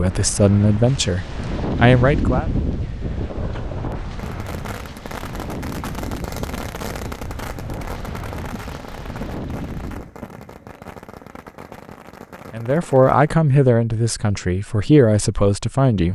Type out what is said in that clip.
at this sudden adventure. I am right glad. And therefore I come hither into this country, for here I suppose to find you.